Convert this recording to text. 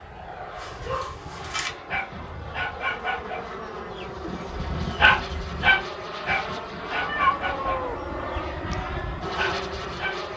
(no speech)